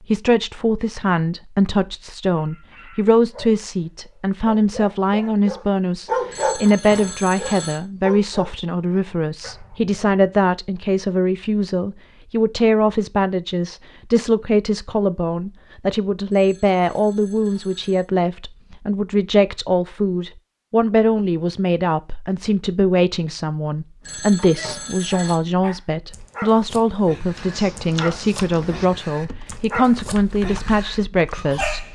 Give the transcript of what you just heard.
He stretched forth his hand and touched the stone. He rose to his seat and found himself lying on his burnous in a bed of dry heather, very soft and odoriferous. He decided that, in case of a refusal, he would tear off his bandages, dislocate his collarbone, that he would lay bare all the wounds which he had left, and would reject all food. One bed only was made up, and seemed to be waiting someone, and this was Jean Valjean's bed. He lost all hope of detecting the secret of the grotto. He consequently dispatched his breakfast,